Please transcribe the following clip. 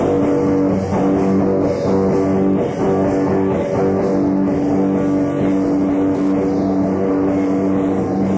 (no speech)